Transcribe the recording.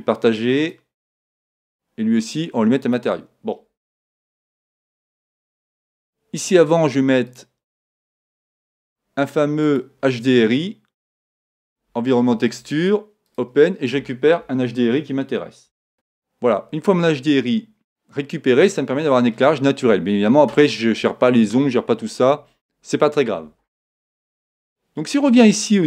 partager, et lui aussi, on lui met un matériau. Bon. Ici, avant, je vais mettre un fameux HDRI, environnement texture, open, et je récupère un HDRI qui m'intéresse. Voilà. Une fois mon HDRI récupéré, ça me permet d'avoir un éclairage naturel. Bien évidemment, après, je ne gère pas les ombres, je ne gère pas tout ça. C'est pas très grave. Donc, si on revient ici au